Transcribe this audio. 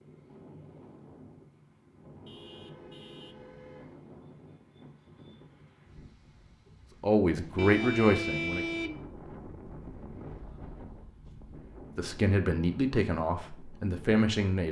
It's always great rejoicing when the skin had been neatly taken off and the famishing native